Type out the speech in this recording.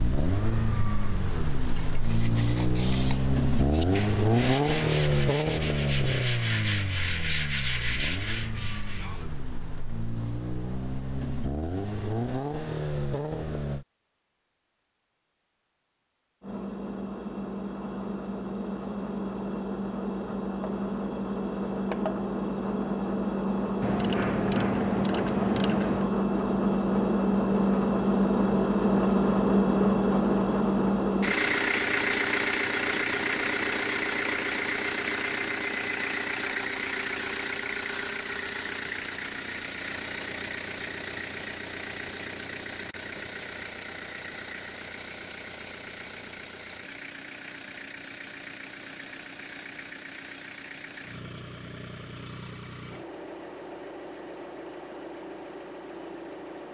(no speech)